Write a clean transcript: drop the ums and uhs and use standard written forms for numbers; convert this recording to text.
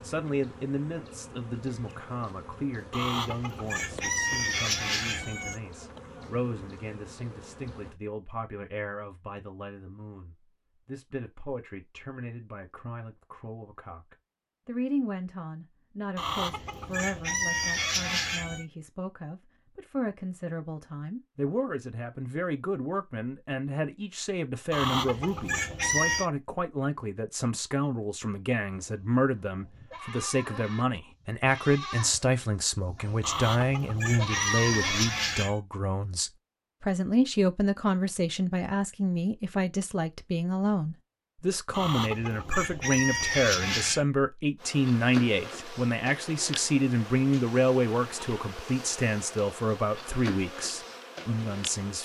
Suddenly, in the midst of the dismal calm, a clear, gay young voice, which seemed to come from the Rue Saint-Denis, rose and began to sing distinctly to the old popular air of By the Light of the Moon. This bit of poetry terminated by a cry like the crow of a cock. The reading went on, not of course forever like that harvest melody he spoke of, but for a considerable time. They were, as it happened, very good workmen, and had each saved a fair number of rupees, so I thought it quite likely that some scoundrels from the gangs had murdered them for the sake of their money. An acrid and stifling smoke in which dying and wounded lay with weak, dull groans. Presently she opened the conversation by asking me if I disliked being alone. This culminated in a perfect reign of terror in December 1898, when they actually succeeded in bringing the railway works to a complete standstill for about 3 weeks. Ungan Singh's